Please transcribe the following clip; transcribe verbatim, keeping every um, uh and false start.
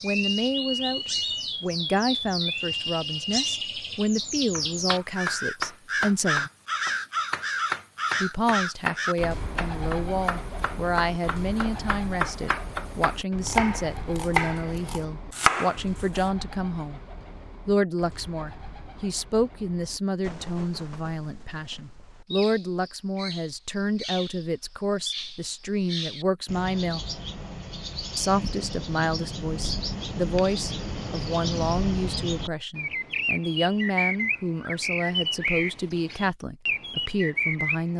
When the May was out, when Guy found the first robin's nest, when the field was all cowslips, and so on. We paused halfway up on a low wall, where I had many a time rested, watching the sunset over Nunneley Hill, watching for John to come home. Lord Luxmore, he spoke in the smothered tones of violent passion. Lord Luxmore has turned out of its course the stream that works my mill. Softest of mildest voice, the voice of one long used to oppression, and the young man whom Ursula had supposed to be a Catholic appeared from behind the